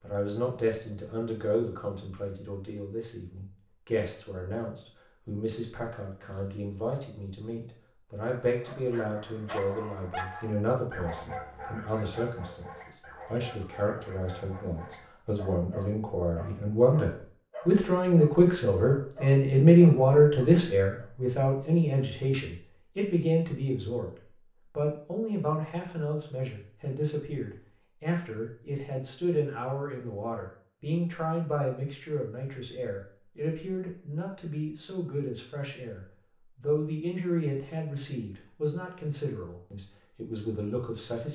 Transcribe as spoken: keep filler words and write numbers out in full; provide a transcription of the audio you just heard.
But I was not destined to undergo the contemplated ordeal this evening. Guests were announced, whom Missus Packard kindly invited me to meet, but I begged to be allowed to enjoy the library in another person, in other circumstances. I should have characterized her glance as one of inquiry and wonder. Withdrawing the quicksilver and admitting water to this air without any agitation, it began to be absorbed, but only about half an ounce measure had disappeared after it had stood an hour in the water. Being tried by a mixture of nitrous air, it appeared not to be so good as fresh air, though the injury it had received was not considerable. It was with a look of satisfaction